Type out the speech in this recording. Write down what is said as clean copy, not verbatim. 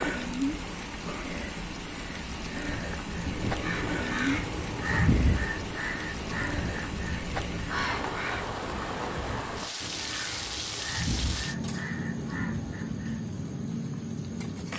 (no speech)